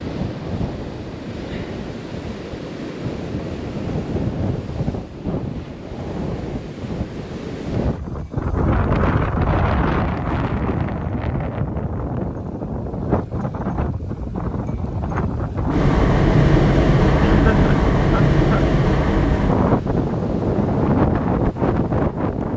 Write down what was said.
(no speech)